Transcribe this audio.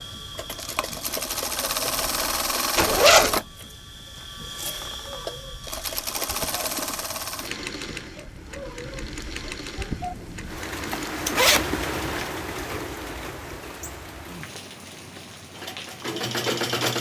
(no speech)